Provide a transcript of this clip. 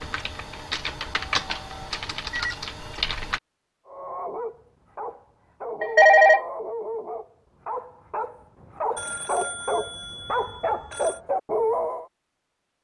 (no speech)